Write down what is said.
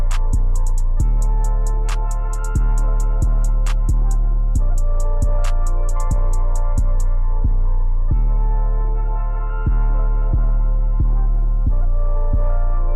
(no speech)